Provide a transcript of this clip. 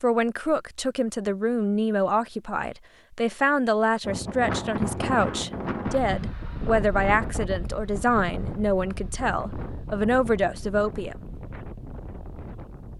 for when Crook took him to the room Nemo occupied, they found the latter stretched on his couch, dead, whether by accident or design, no one could tell, of an overdose of opium.